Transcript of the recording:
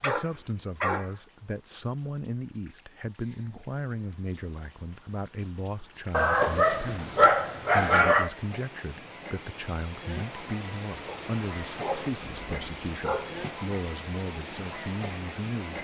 The substance of them was that someone in the East had been inquiring of Major Lackland about a lost child and its parents, and that it was conjectured that the child might be Laura. Under this ceaseless persecution, Laura's morbid self-demeanor was renewed,